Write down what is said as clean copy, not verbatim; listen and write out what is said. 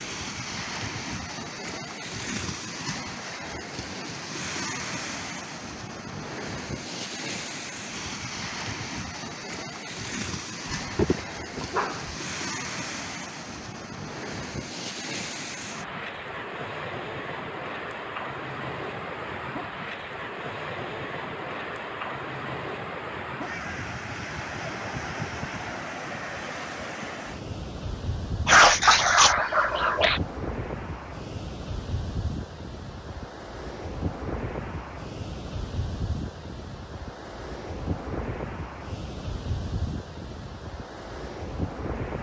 (no speech)